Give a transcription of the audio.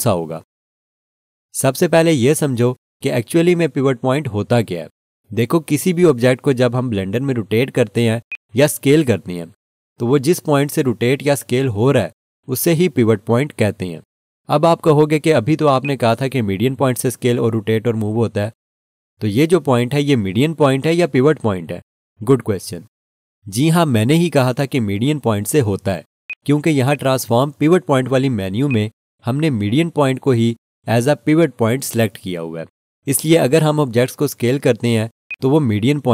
अच्छा होगा। सबसे पहले यह समझो कि एक्चुअली में पिवट पॉइंट होता क्या है। देखो, किसी भी ऑब्जेक्ट को जब हम ब्लेंडर में रोटेट करते हैं या स्केल करते हैं तो वो जिस पॉइंट से रोटेट या स्केल हो रहा है उससे ही पिवट पॉइंट कहते हैं। अब आप कहोगे कि अभी तो आपने कहा था कि मीडियन पॉइंट से स्केल और रोटेट और मूव होता है, तो ये जो पॉइंट है ये मीडियन पॉइंट है या पिवट पॉइंट है? Good question. जी हाँ, मैंने ही कहा था कि मीडियन पॉइंट से होता है, क्योंकि यहाँ ट्रांसफॉर्म पिवट पॉइंट वाली मेन्यू में हमने मीडियन पॉइंट को ही as a pivot point select किया हुआ है। इसलिए अगर हम ऑब्जेक्ट्स को स्केल करते हैं तो वो मीडियन पॉइंट